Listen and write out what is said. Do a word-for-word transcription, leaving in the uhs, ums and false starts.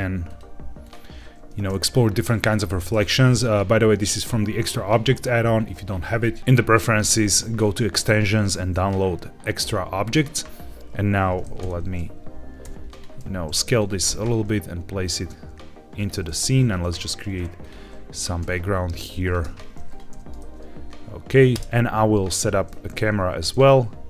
and you know, explore different kinds of reflections. Uh, by the way, this is from the Extra Objects add-on. If you don't have it, in the preferences, go to extensions and download Extra Objects. And now let me, you know, scale this a little bit and place it into the scene, and let's just create some background here. Okay, and I will set up a camera as well.